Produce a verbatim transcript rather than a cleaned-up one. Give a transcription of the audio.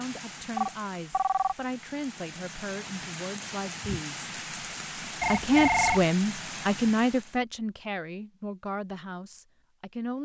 round upturned eyes, but I translate her purr into words like these. I can't swim. I can neither fetch and carry, nor guard the house. I can only